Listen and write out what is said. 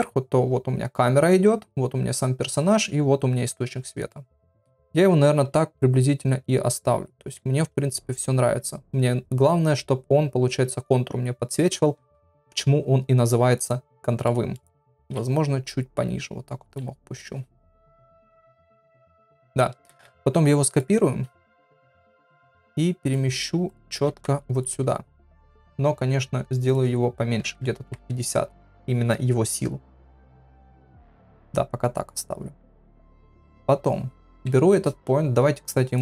то вот у меня камера идет, вот у меня сам персонаж и вот у меня источник света. Я его, наверное, так приблизительно и оставлю. То есть мне, в принципе, все нравится. Мне главное, чтобы он, получается, контур мне подсвечивал, почему он и называется контровым. Возможно, чуть пониже, вот так вот его опущу. Да, потом я его скопирую и перемещу четко вот сюда. Но, конечно, сделаю его поменьше, где-то тут 50, именно его силу. Да, пока так оставлю. Потом беру этот point, давайте, кстати,